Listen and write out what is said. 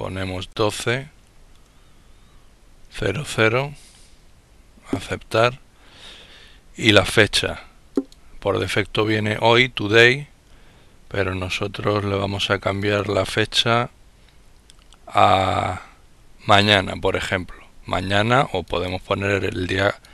Ponemos 12, 00, aceptar, y la fecha. Por defecto viene hoy, today, pero nosotros le vamos a cambiar la fecha a mañana, por ejemplo. Mañana, o podemos poner el día